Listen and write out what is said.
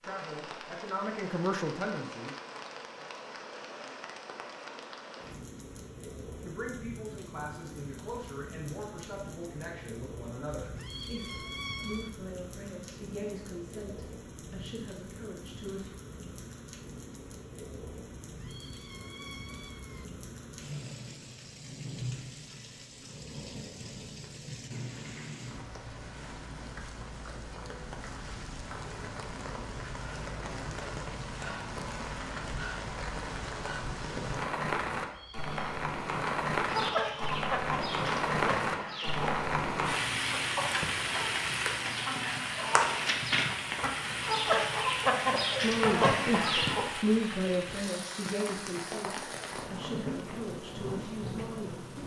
travel, economic and commercial tendencies to bring peoples and classes into closer and more perceptible connection with one another. If moved by Andreas, he gave his consent, I should have the courage to it. Moved by Andreas, he gave his consent, I should have the courage to refuse mine.